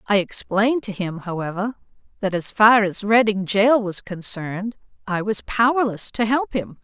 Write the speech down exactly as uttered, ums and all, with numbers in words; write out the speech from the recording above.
I explained to him, however, that as far as Reading Jail was concerned, I was powerless to help him.